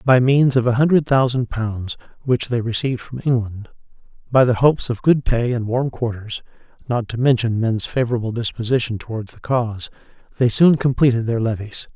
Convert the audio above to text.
by means of 100,000 pounds which they received from England, by the hopes of good pay and warm quarters, not to mention men's favourable disposition towards the cause, they soon completed their levies.